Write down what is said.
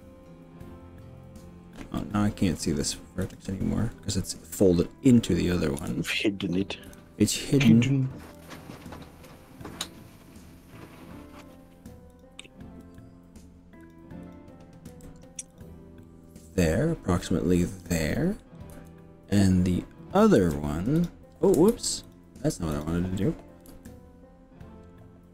Oh, now I can't see this vertex anymore because it's folded into the other one. You've hidden it. It's hidden. There, approximately there. And the other one... Oh, whoops. That's not what I wanted to do.